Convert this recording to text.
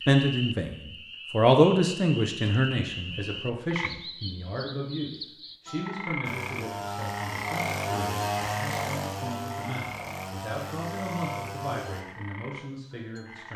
ended in vain. For although distinguished in her nation as a proficient in the art of abuse, she was permitted to work herself in the without causing a muscle to vibrate in the motionless figure of the